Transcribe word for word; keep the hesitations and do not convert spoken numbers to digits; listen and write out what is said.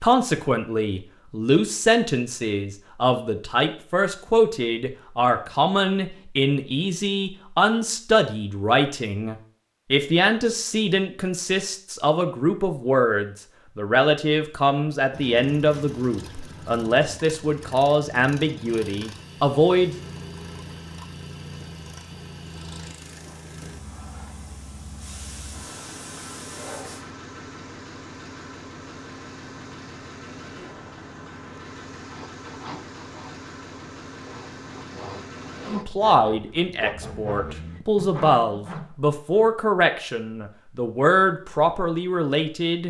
Consequently, loose sentences of the type first quoted are common in easy, unstudied writing. If the antecedent consists of a group of words, the relative comes at the end of the group, unless this would cause ambiguity. Avoid implied in export. Above, before correction, the word properly related